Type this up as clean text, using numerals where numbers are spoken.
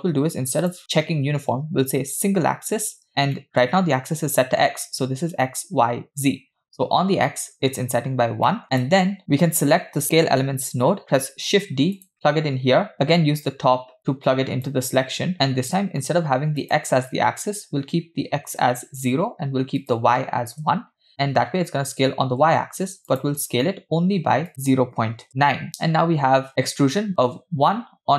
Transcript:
we'll do is instead of checking uniform, we'll say single axis. And right now the axis is set to X. So this is X, Y, Z. So on the X, it's in setting by 1. And then we can select the scale elements node, press Shift D, plug it in here. Again, use the top to plug it into the selection. And this time, instead of having the X as the axis, we'll keep the X as 0 and we'll keep the Y as 1. And that way it's going to scale on the Y axis, but we'll scale it only by 0.9. And now we have extrusion of 1 on